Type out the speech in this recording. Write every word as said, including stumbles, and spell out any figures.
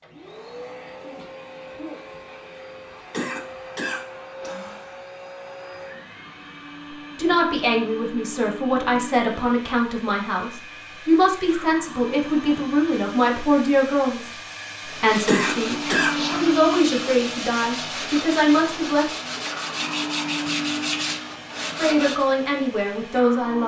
Do not be angry with me, sir, for what I said upon account of my house. You must be sensible it would be the ruin of my poor dear girls, answered she. She is always afraid to die, because I must have left afraid of going anywhere with those I love.